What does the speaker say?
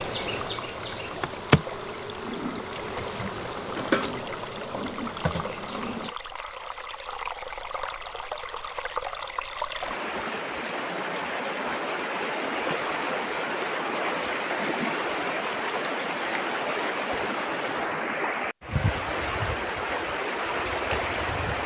(no speech)